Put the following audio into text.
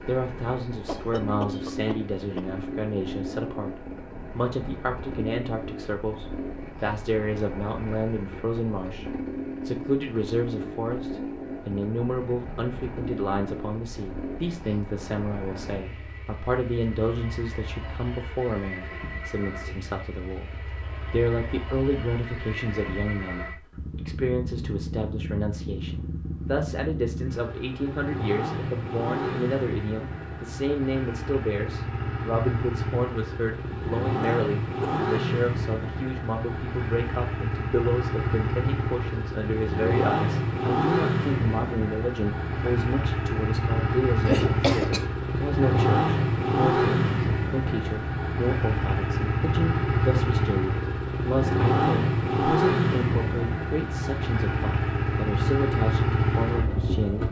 There are thousands of square miles of sandy desert in Africa and Asia set apart, much of the Arctic and Antarctic circles, vast areas of mountain land and frozen marsh, secluded reserves of forest, and innumerable unfrequented lines upon the sea. These things, the samurai will say, are part of the indulgences that should come before a man submits himself to the rule. They are like the early gratifications of young men, experiences to establish renunciation. Thus, at a distance of 1800 years, it had borne, in another idiom, the same name it still bears. Robin Hood's horn was heard blowing merrily, and the sheriff saw the huge mob of people break up into billows of contending portions under his very eyes. I do not think modern religion owes much to what is called deism in theory. It has no church, no authorities, no teacher, no orthodoxy. Religion, thus restrained, must, I think, presently incorporate great sections of thought that are still attached to former Christianity.